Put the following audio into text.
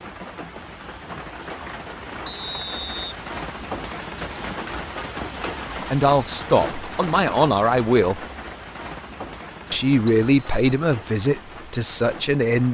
And I'll stop. On my honour, I will. She really paid him a visit to such an inn.